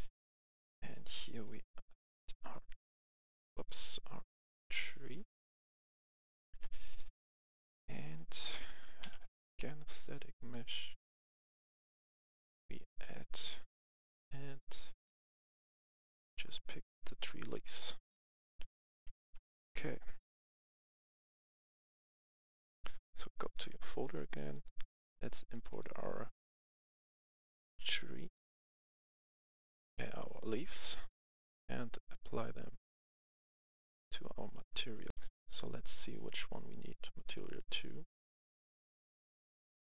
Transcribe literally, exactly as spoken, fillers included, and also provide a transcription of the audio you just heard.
And here we add our, whoops, our tree. And again, static mesh. We add and just pick the tree leaves. Okay. So go to your folder again. Let's import our tree and our leaves and apply them to our material. So let's see which one we need. Material two.